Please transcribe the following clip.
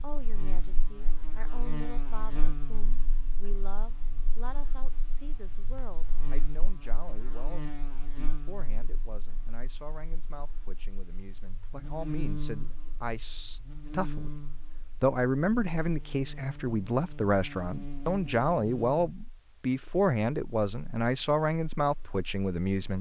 O your majesty, our own little father, whom we love, let us out to see this world. I'd known Jolly well beforehand, it wasn't, and I saw Rangan's mouth twitching with amusement. By all means, said I stuffily, though I remembered having the case after we'd left the restaurant. Known Jolly well beforehand, it wasn't, and I saw Rangan's mouth twitching with amusement.